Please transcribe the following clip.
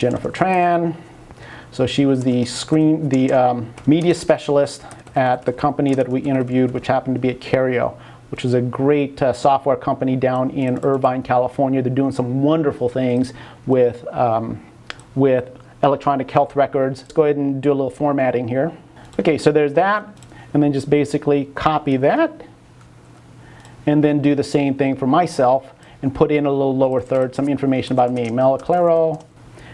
Jennifer Tran. So she was the media specialist at the company that we interviewed, which happened to be at Cario, which is a great software company down in Irvine, California. They're doing some wonderful things with electronic health records. Let's go ahead and do a little formatting here. Okay, so there's that, and then just basically copy that, and then do the same thing for myself, and put in a little lower third some information about me. Mel Claro,